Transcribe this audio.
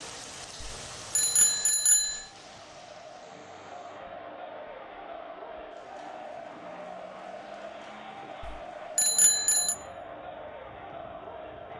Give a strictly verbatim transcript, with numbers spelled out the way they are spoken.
(no speech)